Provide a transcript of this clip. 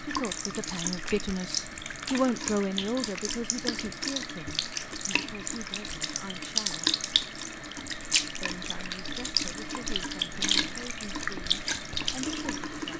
He thought with a pang of bitterness. He won't grow any older because he doesn't feel things, and because he doesn't, I shall. Springtime was just a little week on communication screens, and the kids began